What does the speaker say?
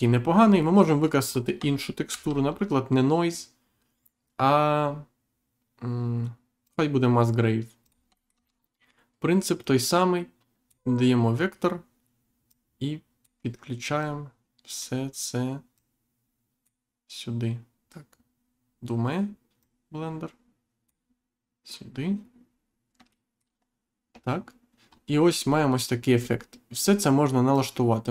такий непоганий. Ми можемо використати іншу текстуру, наприклад, не Noise, а хай буде Massgrave. Принцип той самий. Даємо вектор і підключаємо все це сюди. Так, Думе, Blender. Сюди. Так. І ось маємо ось такий ефект. Все це можна налаштувати.